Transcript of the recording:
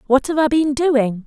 What have I been doing?